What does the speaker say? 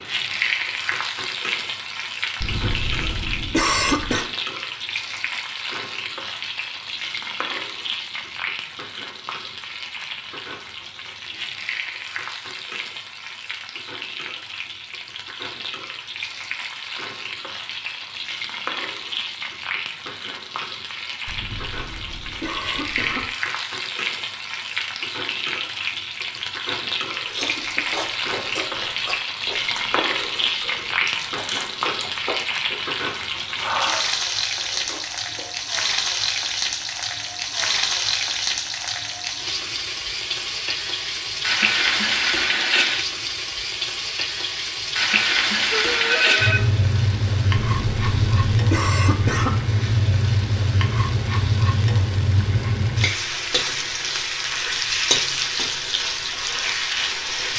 (no speech)